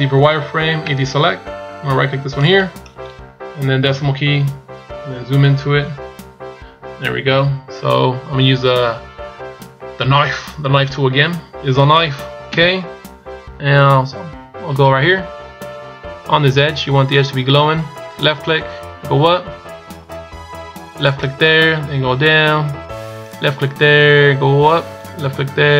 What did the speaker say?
For wireframe, AD select, I'm going to right click this one here, and then decimal key, and then zoom into it. There we go. So I'm going to use the knife tool again. Is a knife, okay? And I'll go right here. On this edge, you want the edge to be glowing. Left click, go up. Left click there, then go down. Left click there, go up. Left click there.